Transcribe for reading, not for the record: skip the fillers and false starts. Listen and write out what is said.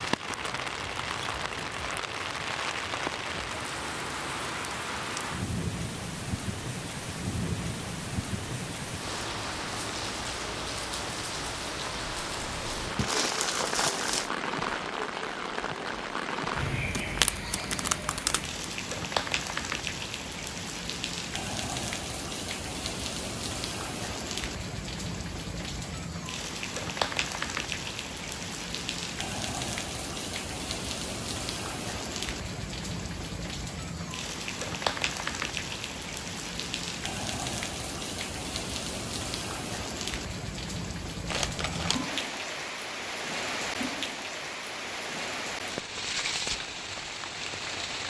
(no speech)